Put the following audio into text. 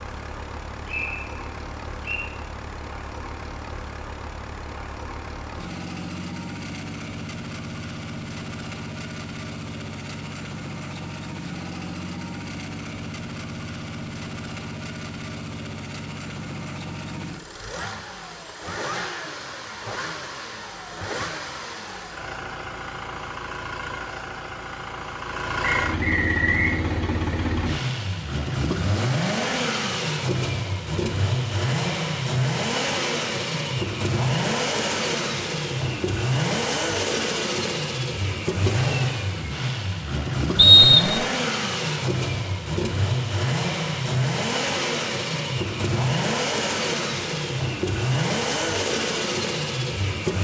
(no speech)